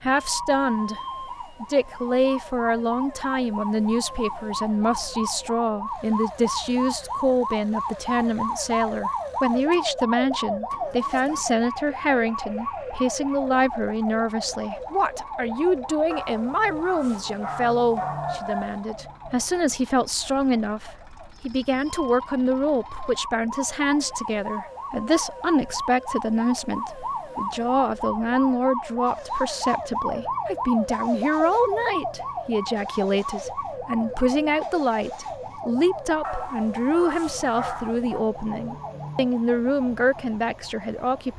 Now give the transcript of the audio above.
Half stunned, Dick lay for a long time on the newspapers and musty straw in the disused coal bin of the tenement cellar. When they reached the mansion, they found Senator Harrington pacing the library nervously. "What are you doing in my rooms, young fellow?" she demanded. As soon as he felt strong enough, he began to work on the rope which bound his hands together. At this unexpected announcement, the jaw of the landlord dropped perceptibly. "I've been down here all night," he ejaculated, and putting out the light, leaped up and drew himself through the opening. In the room Girk and Baxter had occupied